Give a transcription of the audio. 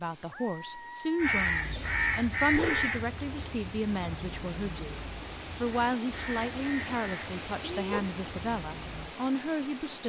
about the horse soon joined her, and from him she directly received the amends which were her due. For while he slightly and carelessly touched the hand of Isabella, on her he bestowed